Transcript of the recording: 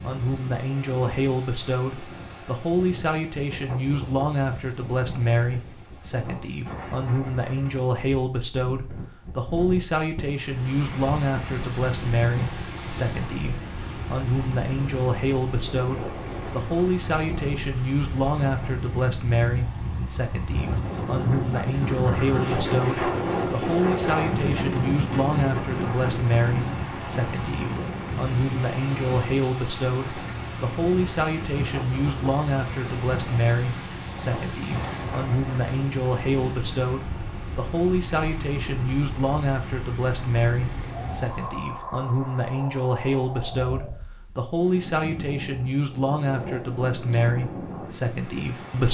on whom the angel hail bestowed, the holy salutation used long after to blessed Mary, second Eve, on whom the angel hail bestowed, the holy salutation used long after to blessed Mary, second Eve, on whom the angel hail bestowed, the holy salutation used long after to blessed Mary, second Eve, on whom the angel hail bestowed, the holy salutation used long after to blessed Mary, second Eve, on whom the angel hail bestowed, the holy salutation used long after to blessed Mary, second Eve, on whom the angel hail bestowed, the holy salutation used long after to blessed Mary, second Eve, on whom the angel hail bestowed, the holy salutation used long after to blessed Mary, second Eve.